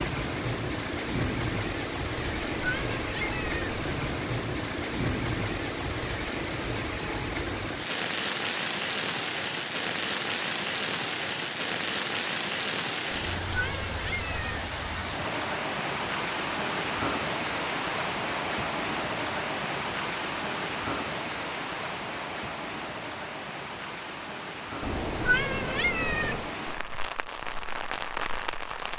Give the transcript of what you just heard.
(no speech)